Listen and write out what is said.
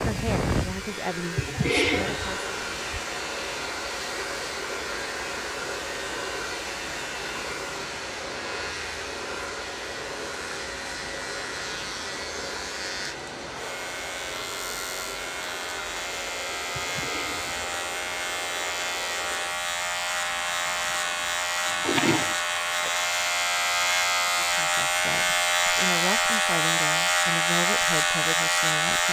Her hair, black as ebony, in a rough and fighting gown, and a velvet hood covered her snow-white